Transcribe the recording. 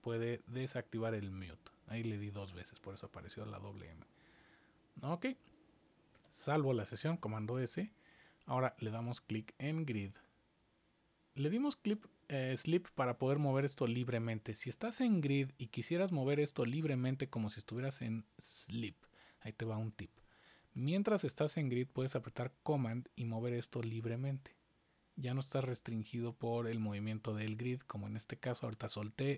puede desactivar el mute. Ahí le di 2 veces, por eso apareció la doble M. Ok, salvo la sesión, comando S. Ahora le damos clic en Grid. Le dimos Sleep para poder mover esto libremente. Si estás en Grid y quisieras mover esto libremente como si estuvieras en Sleep, ahí te va un tip. Mientras estás en Grid puedes apretar Command y mover esto libremente. Ya no estás restringido por el movimiento del Grid, como en este caso ahorita solté